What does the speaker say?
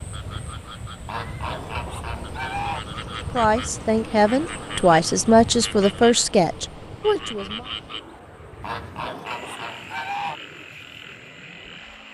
Price, thank heaven, twice as much as for the first sketch, which was